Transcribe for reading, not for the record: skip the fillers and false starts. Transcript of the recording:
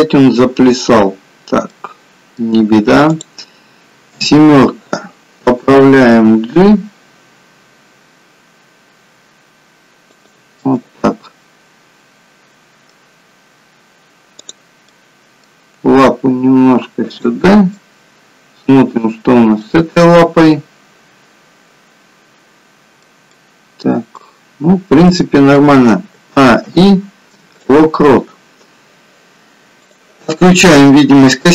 он заплясал. Так, не беда. Семерка. Поправляем G. Вот так. Лапу немножко сюда. Смотрим, что у нас с этой лапой. Так, ну, в принципе, нормально. И локрот. Включаем видимость